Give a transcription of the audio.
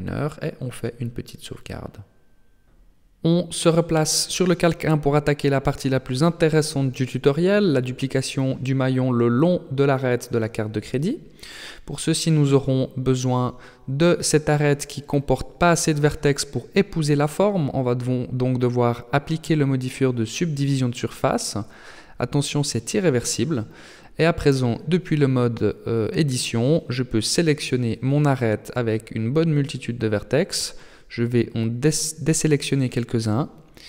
et on fait une petite sauvegarde. On se replace sur le calque 1 pour attaquer la partie la plus intéressante du tutoriel, la duplication du maillon le long de l'arête de la carte de crédit. Pour ceci, nous aurons besoin de cette arête qui ne comporte pas assez de vertex pour épouser la forme. On va donc devoir appliquer le modifieur de subdivision de surface. Attention, c'est irréversible. Et à présent, depuis le mode édition, je peux sélectionner mon arête avec une bonne multitude de vertex. Je vais en désélectionner quelques-uns